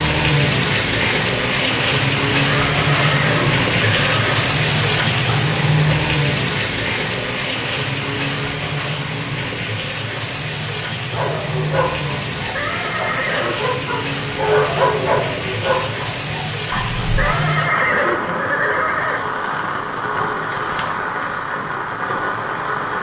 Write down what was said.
(no speech)